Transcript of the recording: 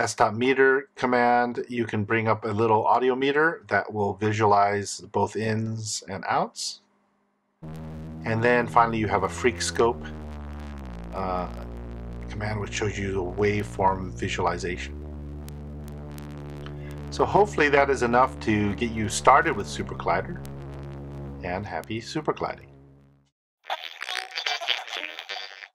desktop meter command, you can bring up a little audio meter that will visualize both ins and outs. And then finally you have a Freakscope command which shows you the waveform visualization. So hopefully that is enough to get you started with SuperCollider, and happy SuperColliding.